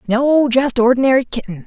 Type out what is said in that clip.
No, just ordinary kitten.